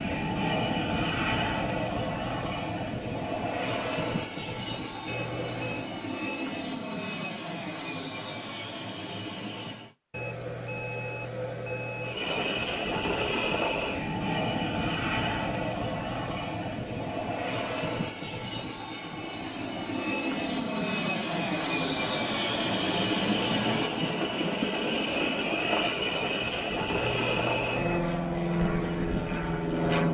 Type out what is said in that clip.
(no speech)